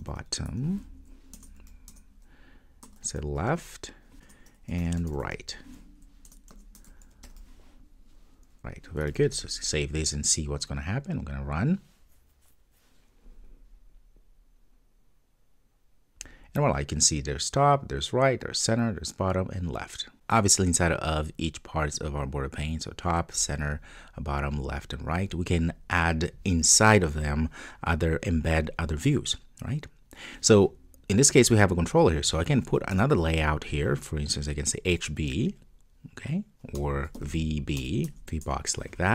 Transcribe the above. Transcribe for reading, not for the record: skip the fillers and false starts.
bottom, say left and right. Right, very good. So save this and see what's going to happen. I'm going to run. And well, I can see there's top, there's right, there's center, there's bottom, and left. Obviously, inside of each part of our border pane, so top, center, bottom, left, and right, we can add inside of them embed other views, right? So in this case, we have a controller here, so I can put another layout here. For instance, I can say HB, okay, or VB, VBox like that.